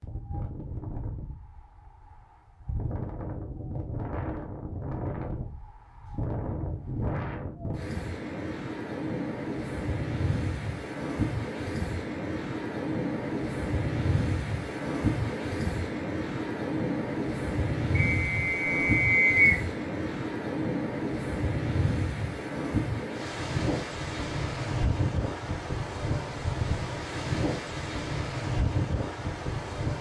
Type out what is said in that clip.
(no speech)